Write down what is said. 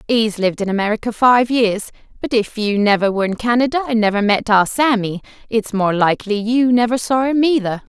He's lived in America 5 years, but if you never were in Canada and never met our Sammy, it's more likely you never saw him either.